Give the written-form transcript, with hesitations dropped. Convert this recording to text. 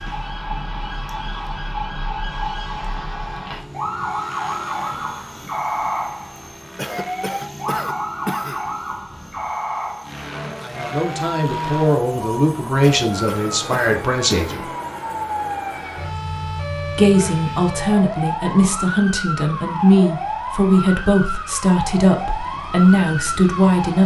No time to pore over the lucubrations of an inspired press agent. Gazing alternately at Mr. Huntingdon and me, for we had both started up, and now stood wide enough